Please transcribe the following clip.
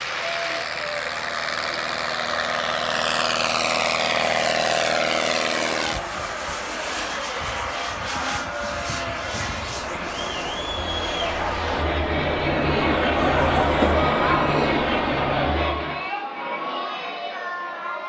(no speech)